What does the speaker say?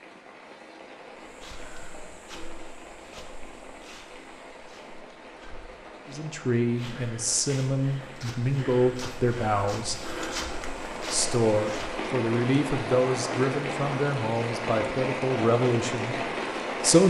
Tree and cinnamon mingle their boughs, store for the relief of those driven from their homes by political revolution. So